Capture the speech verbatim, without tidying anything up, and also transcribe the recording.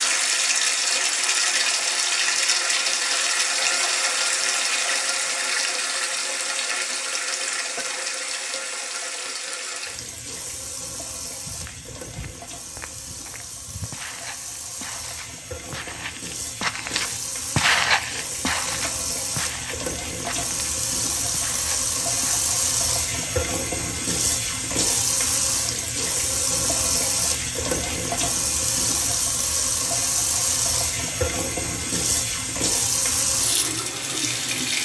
(no speech)